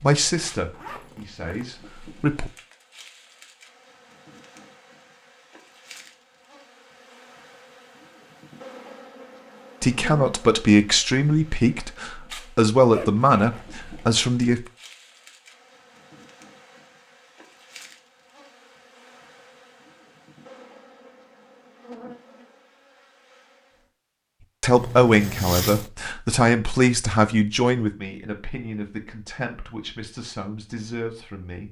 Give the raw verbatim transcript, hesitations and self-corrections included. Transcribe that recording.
My sister, he says, report. He cannot but be extremely piqued, as well at the manner as from the help owing, however, that I am pleased to have you join with me in opinion of the contempt which Mister Solmes deserves from me.